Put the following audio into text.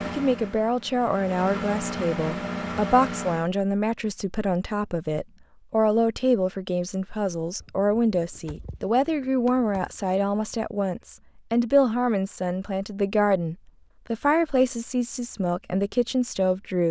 You can make a barrel chair or an hourglass table, a box lounge on the mattress to put on top of it, or a low table for games and puzzles, or a window seat. The weather grew warmer outside almost at once, and Bill Harmon's son planted the garden. The fireplaces ceased to smoke and the kitchen stove drew.